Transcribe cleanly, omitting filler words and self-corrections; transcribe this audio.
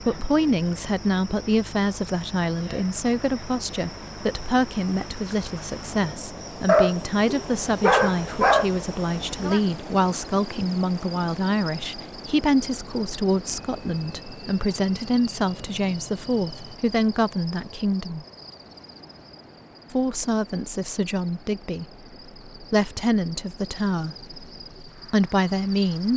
But Poynings had now put the affairs of that island in so good a posture that Perkin met with little success, and being tired of the savage life which he was obliged to lead while skulking among the wild Irish, he bent his course towards Scotland, and presented himself to James IV, who then governed that kingdom. 4 servants of Sir John Digby, Lieutenant of the Tower, and by their means